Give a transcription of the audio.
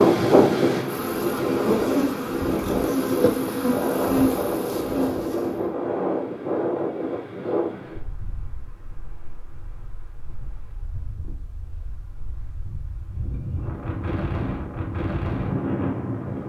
(no speech)